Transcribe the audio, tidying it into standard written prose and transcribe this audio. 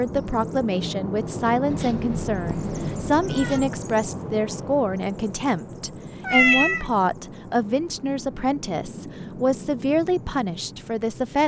the proclamation with silence and concern. Some even expressed their scorn and contempt, and one pot, a vintner's apprentice, was severely punished for this offense.